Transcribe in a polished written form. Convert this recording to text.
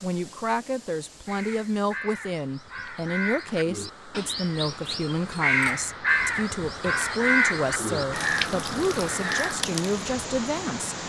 When you crack it, there's plenty of milk within, and in your case, it's the milk of human kindness. You to explain to us, sir, the brutal suggestion you have just advanced.